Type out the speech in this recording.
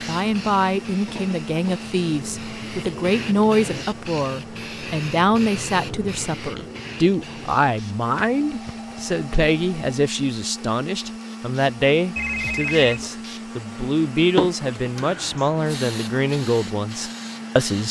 By and by in came the gang of thieves, with a great noise and uproar, and down they sat to their supper. "Do I mind?" said Peggy, as if she was astonished. From that day to this, the blue beetles have been much smaller than the green and gold ones.